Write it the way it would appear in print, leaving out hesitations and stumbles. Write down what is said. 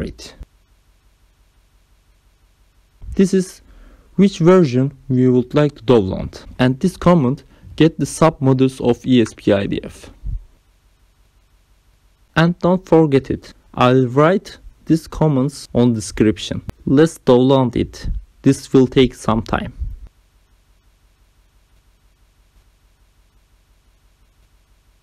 Great. This is which version we would like to download, and this command get the submodules of ESP-IDF. And don't forget it, I'll write these commands on description. Let's download it. This will take some time.